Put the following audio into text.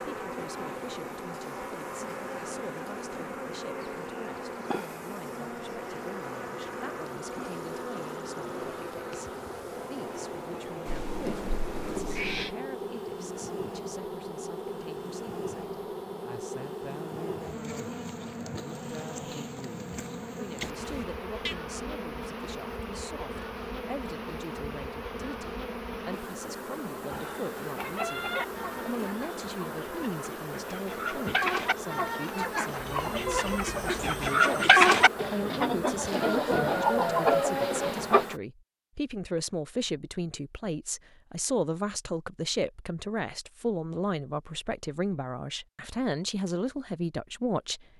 Speaking through a small fissure between 2 fleets, I saw the last three of the ship come to rest, lying on prospective rimage. That one was contained entirely in a small coffee case. These, with which we now equipped, consisted of a pair of idiscs, each a separate and self-contained receiving set. I sat down there we noticed too that the rocking and side walls of the shaft was soft, evidently due to the rate of activity, and pieces crumbled underfoot rather easily. Among a multitude of opinions upon this delicate point, some acute, some mild, some sufficiently worse, I am able to say anything which ought to be considered satisfactory. Peeping through a small fissure between 2 plates, I saw the vast hulk of the ship come to rest full on the line of our prospective ring barrage. Aft hand she has a little heavy Dutch watch,